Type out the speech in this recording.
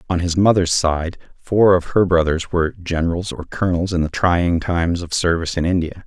On his mother's side, 4 of her brothers were generals or colonels in the trying times of service in India.